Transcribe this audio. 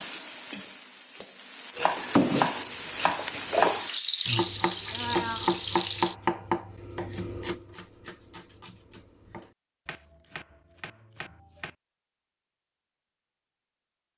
(no speech)